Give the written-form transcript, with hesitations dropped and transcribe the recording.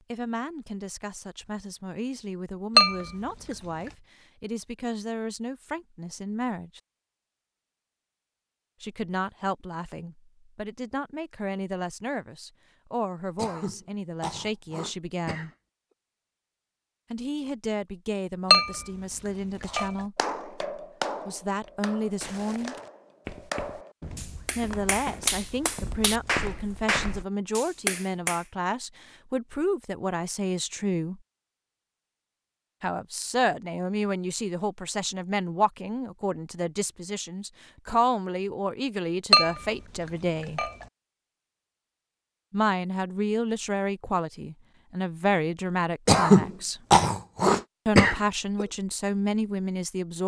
If a man can discuss such matters more easily with a woman who is not his wife, it is because there is no frankness in marriage. She could not help laughing, but it did not make her any the less nervous, or her voice any the less shaky as she began. And he had dared be gay the moment the steamer slid into the channel. Was that only this morning? Nevertheless, I think the prenuptial confessions of a majority of men of our class would prove that what I say is true. How absurd, Naomi, when you see the whole procession of men walking, according to their dispositions, calmly or eagerly to their fate every day. Mine had real literary quality, and a very dramatic climax. Eternal passion which in so many women is the absorbing